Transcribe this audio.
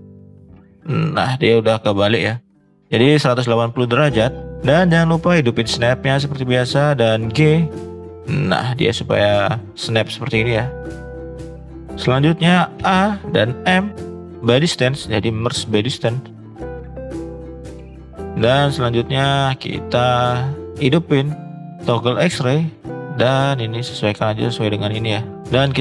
Nah, dia udah kebalik ya. Jadi 180 derajat. Dan jangan lupa hidupin snapnya seperti biasa. Dan G. Nah, dia supaya snap seperti ini ya. Selanjutnya A dan M body stance, jadi merge body stance. Dan selanjutnya kita hidupin toggle X-ray. Dan ini sesuaikan aja sesuai dengan ini ya. Dan